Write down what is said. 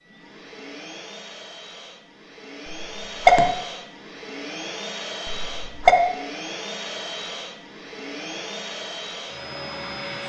(no speech)